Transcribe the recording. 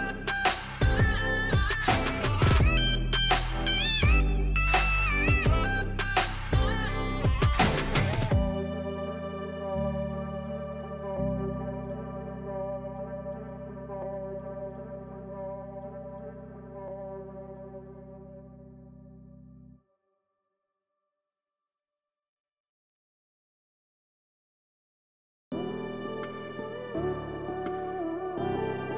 (no speech)